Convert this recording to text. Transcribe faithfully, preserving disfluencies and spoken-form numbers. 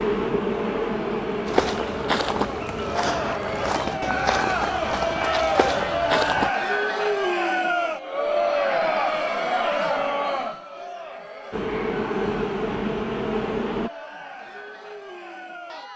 (no speech)